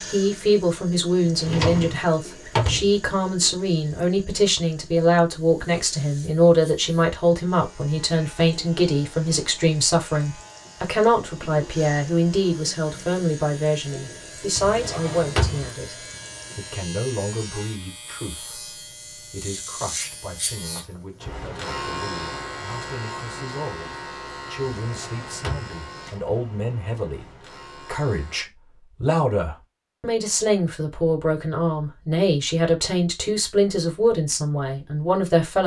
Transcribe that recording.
He, feeble from his wounds and his injured health, she, calm and serene, only petitioning to be allowed to walk next to him in order that she might hold him up when he turned faint and giddy from his extreme suffering. "I cannot," replied Pierre, who indeed was held firmly by Virginie. "Besides, I won't," he added. It can no longer breathe truth. It is crushed by things in which it does not believe. Master Nicholas is old. Children sleep soundly, and old men heavily. Courage! Louder! Made a sling for the poor broken arm. Nay, she had obtained 2 splinters of wood in some way, and one of their fellows